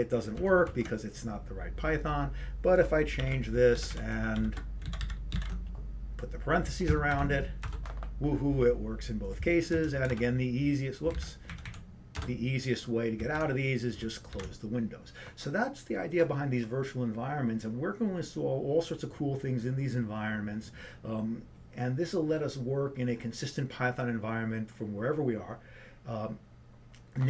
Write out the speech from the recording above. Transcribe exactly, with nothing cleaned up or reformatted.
it doesn't work because it's not the right Python. But if I change this and put the parentheses around it, woohoo, it works in both cases. And again, the easiest, whoops, the easiest way to get out of these is just close the windows. So that's the idea behind these virtual environments, and we're going to install all sorts of cool things in these environments. Um, and this will let us work in a consistent Python environment from wherever we are. Um,